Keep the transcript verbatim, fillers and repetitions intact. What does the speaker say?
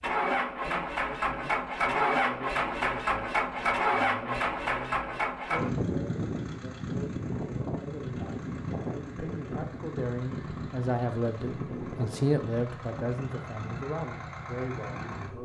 As I have lived it, and seen it lived by dozens of families around me. Very well.